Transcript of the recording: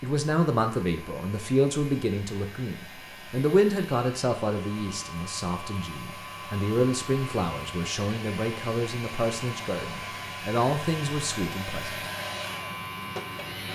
It was now the month of April, and the fields were beginning to look green, and the wind had got itself out of the east and was soft and genial, and the early spring flowers were showing their bright colors in the parsonage garden, and all things were sweet and pleasant.